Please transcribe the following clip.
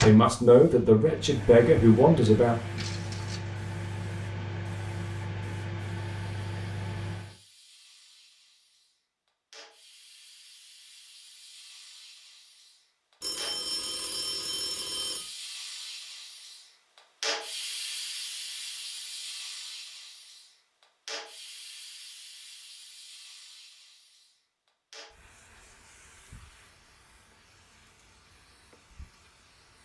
They must know that the wretched beggar who wanders about